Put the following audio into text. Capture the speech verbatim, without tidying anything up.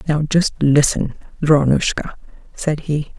"Now just listen, Drónushka," said he.